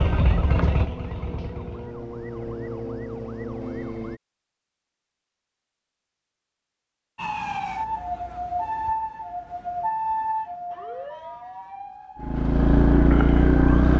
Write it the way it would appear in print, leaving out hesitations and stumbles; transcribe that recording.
(no speech)